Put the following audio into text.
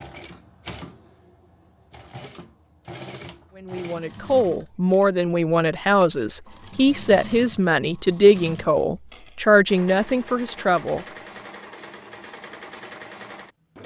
When we wanted coal more than we wanted houses, he set his money to digging coal, charging nothing for his trouble.